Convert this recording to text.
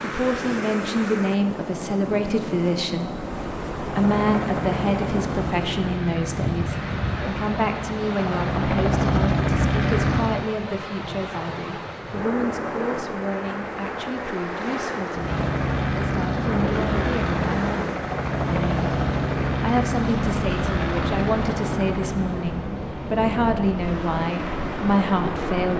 The portal mentioned the name of a celebrated physician, a man at the head of his profession in those days. And come back to me when you are composed enough to speak as quietly of the future as I do. The woman's coarse warning actually proved useful to me. It started a new idea in my mind. I have something to say to you which I wanted to say this morning, but I hardly know why. My heart failed